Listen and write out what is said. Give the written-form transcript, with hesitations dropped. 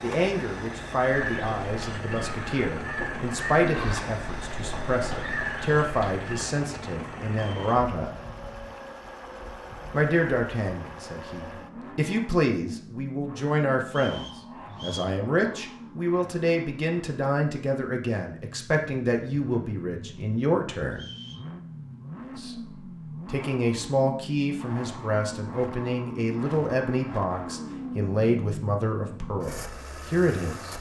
The anger which fired the eyes of the musketeer, in spite of his efforts to suppress it, terrified his sensitive inamorata. "My dear D'Artagnan," said he, "if you please, we will join our friends. As I am rich, we will today begin to dine together again, expecting that you will be rich in your turn." Taking a small key from his breast and opening a little ebony box inlaid with mother of pearl, "Here it is.